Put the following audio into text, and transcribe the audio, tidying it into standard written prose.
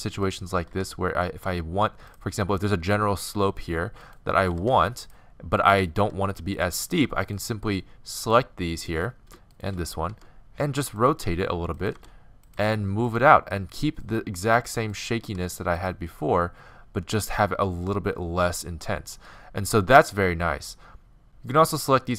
situations like this where if I want, for example, if there's a general slope here that I want, but I don't want it to be as steep, I can simply select these here and this one and just rotate it a little bit and move it out and keep the exact same shakiness that I had before, but just have it a little bit less intense. And so that's very nice. You can also select these